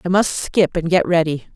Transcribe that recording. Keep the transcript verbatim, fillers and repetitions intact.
I must skip and get ready.